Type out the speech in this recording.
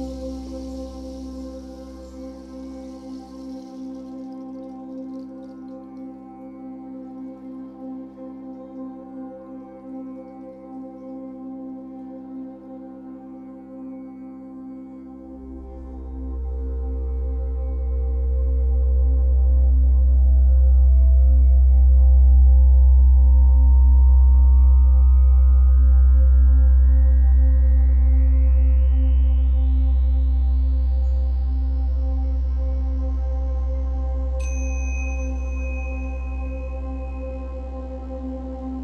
(no speech)